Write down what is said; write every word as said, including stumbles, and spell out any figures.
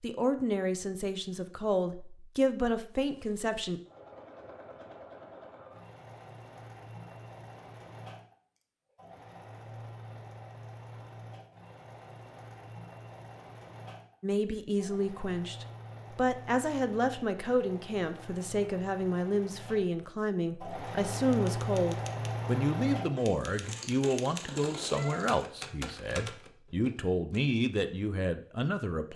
The ordinary sensations of cold give but a faint conception may be easily quenched. But as I had left my coat in camp for the sake of having my limbs free in climbing, I soon was cold. When you leave the morgue, you will want to go somewhere else, he said. You told me that you had another appointment.